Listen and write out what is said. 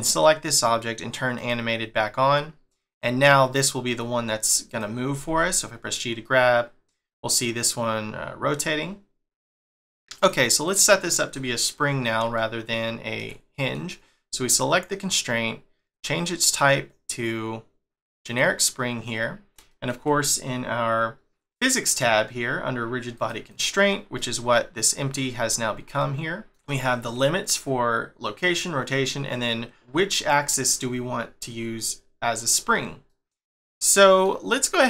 select this object and turn animated back on. And now this will be the one that's going to move for us. So if I press G to grab, we'll see this one rotating. Okay, so let's set this up to be a spring now rather than a hinge. So we select the constraint, change its type to generic spring here. And of course, in our physics tab here under rigid body constraint, which is what this empty has now become here, we have the limits for location, rotation, and then which axis do we want to use as a spring. So let's go ahead